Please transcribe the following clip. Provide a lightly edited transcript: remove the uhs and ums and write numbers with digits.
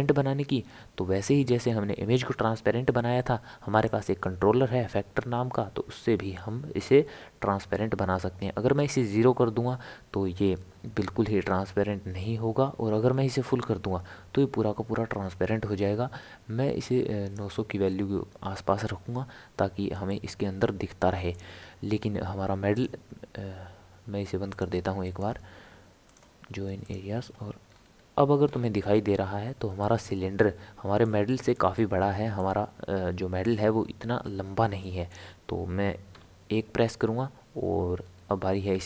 बनाने की। तो वैसे ही जैसे हमने इमेज को ट्रांसपेरेंट बनाया था, हमारे पास एक कंट्रोलर है फैक्टर नाम का, तो उससे भी हम इसे ट्रांसपेरेंट बना सकते हैं। अगर मैं इसे 0 कर दूंगा तो ये बिल्कुल ही ट्रांसपेरेंट नहीं होगा, और अगर मैं इसे फुल कर दूंगा तो ये पूरा का पूरा ट्रांसपेरेंट हो जाएगा। मैं इसे 900 की वैल्यू के आसपास रखूँगा ताकि हमें इसके अंदर दिखता रहे। लेकिन हमारा मॉडल, मैं इसे बंद कर देता हूँ एक बार, जॉइन एरियाज, और अब अगर तुम्हें दिखाई दे रहा है तो हमारा सिलेंडर हमारे मॉडल से काफ़ी बड़ा है। हमारा जो मॉडल है वो इतना लंबा नहीं है। तो मैं 1 प्रेस करूँगा और अब बारी है